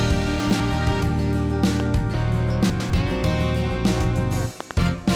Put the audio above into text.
(no speech)